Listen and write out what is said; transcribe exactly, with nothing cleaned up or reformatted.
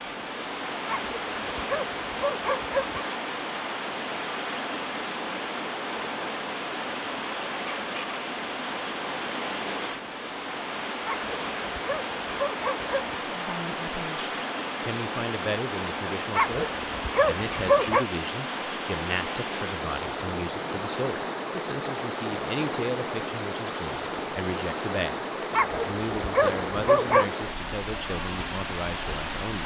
Can we find a better than the traditional sport? And this has two divisions: gymnastic for the body and music for the soul. The censors receive any tale of fiction which is good, and reject the bad. And we will desire mothers and nurses to tell their children the authorized words only.